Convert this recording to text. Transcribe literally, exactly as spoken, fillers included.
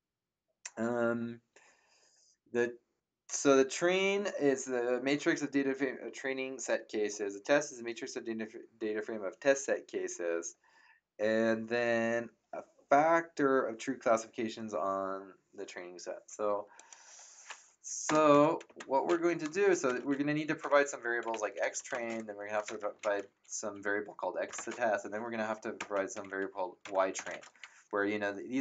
Um, the so the train is the matrix of data frame of training set cases. The test is a matrix of data data frame of test set cases, and then a factor of true classifications on the training set. So. So what we're going to do, so we're going to need to provide some variables like x train, then we're going to have to provide some variable called x to test, and then we're going to have to provide some variable called y train, where, you know, these